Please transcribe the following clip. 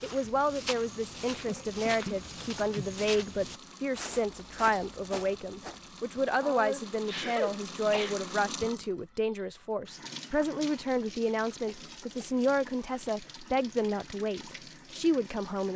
It was well that there was this interest of narrative to keep under the vague but fierce sense of triumph over Wakem, which would otherwise have been the channel his joy would have rushed into with dangerous force. Presently returned with the announcement that the Signora Contessa begged them not to wait. She would come home in